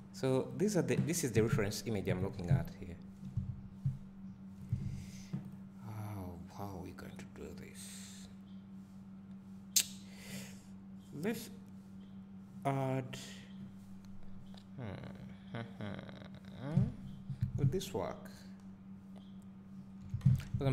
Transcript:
So this is the reference image I'm looking at here. How are we going to do this? Let's add would this work?